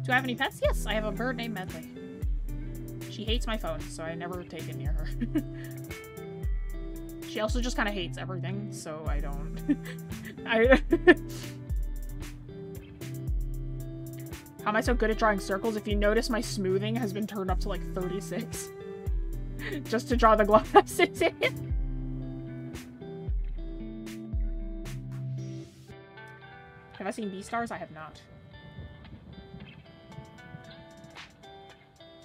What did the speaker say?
Do I have any pets? Yes, I have a bird named Medley. She hates my phone, so I never take it near her. She also just kind of hates everything, so I don't... How am I so good at drawing circles? If you notice, my smoothing has been turned up to like 36. Just to draw the glasses in. Have I seen Beastars? I have not.